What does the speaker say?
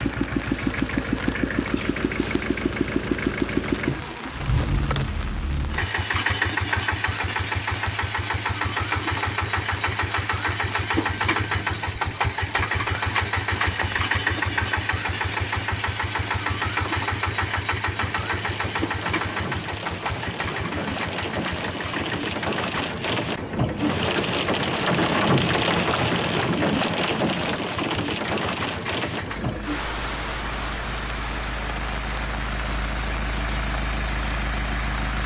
(no speech)